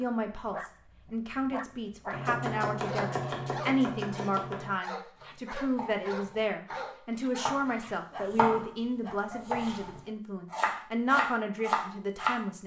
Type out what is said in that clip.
feel my pulse and count its beats for half an hour together, anything to mark the time, to prove that it was there, and to assure myself that we were within the blessed range of its influence, and not gone adrift into the timelessness